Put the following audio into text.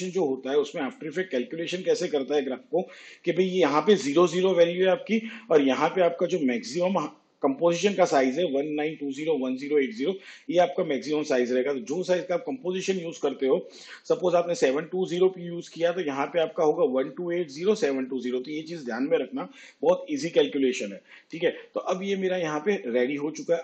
जो होता है उसमें आफ्टर इफेक्ट कैलकुलेशन कैसे करता है ग्राफ को कि भाई यहाँ पे 0 वैल्यू है आपकी और यहाँ पे आपका जो मैक्सिमम कंपोजिशन का साइज है 19201080 ये आपका मैक्सिमम साइज रहेगा। तो जो साइज का आप कंपोजिशन यूज करते हो, सपोज आपने 720 p यूज किया तो यहाँ पे आपका होगा 1280720। तो ये चीज ध्यान में रखना, बहुत इजी कैलकुलेशन है, ठीक है। तो अब ये मेरा यहाँ पे रेडी हो चुका है।